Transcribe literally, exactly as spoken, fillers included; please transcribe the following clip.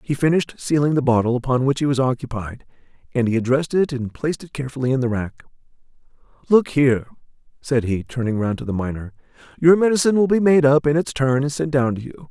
He finished sealing the bottle upon which he was occupied, and he addressed it and placed it carefully in the rack. "Look here," said he, turning round to the miner. "Your medicine will be made up in its turn and sent down to you.